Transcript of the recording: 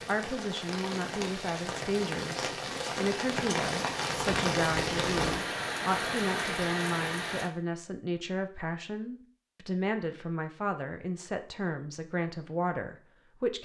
Our position will not be without its dangers. In a country life, such as ours will be, ought we not to bear in mind the evanescent nature of passion? I demanded from my father, in set terms, a grant of water, which